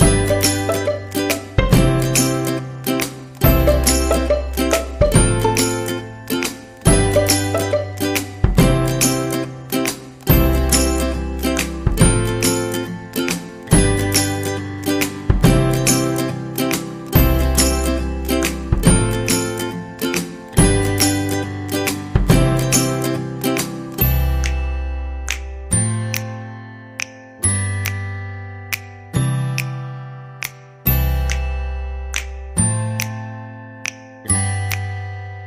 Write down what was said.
(no speech)